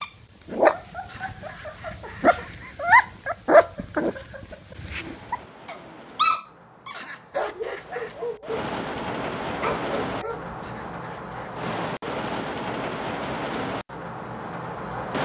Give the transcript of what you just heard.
(no speech)